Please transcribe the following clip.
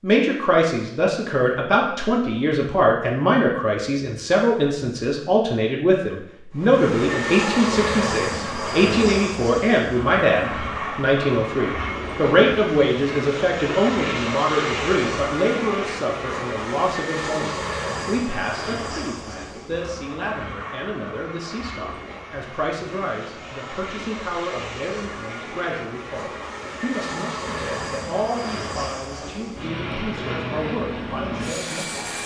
Major crises thus occurred about 20 years apart, and minor crises in several instances alternated with them, notably in 1866, 1884, and, we might add, 1903. The rate of wages is affected only in a moderate degree, but laborers suffer from the loss of employment. We pass a pretty plant, the sea lavender, and another, the sea stock. As prices rise, the purchasing power of their incomes gradually falls. We must not forget that all these files, 2 human users are worth by themselves.